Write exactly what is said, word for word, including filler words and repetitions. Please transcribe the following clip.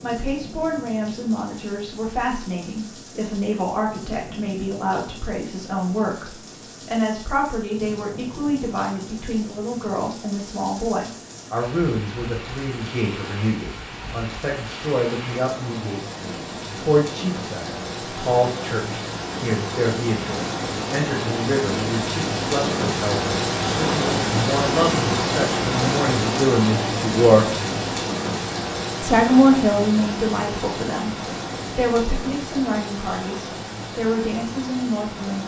My pasteboard rams and monitors were fascinating, if a naval architect may be allowed to praise his own work, and as property they were equally divided between the little girl and the small boy. Our rooms were the three-ring gate over Newgate. On Speckled Shore, looking up Newgate towards Cheapside, tall church near the fair Beatrice, entered from the river through Cheap's Western Tower. This was a more lovely procession than the mourning habiliments she wore. Sagamore Hill remained delightful to them. There were picnics and riding parties. There were dances in the north room,